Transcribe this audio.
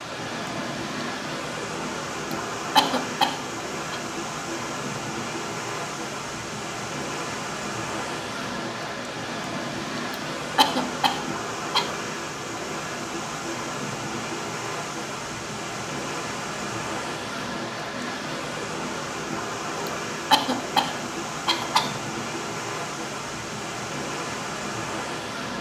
(no speech)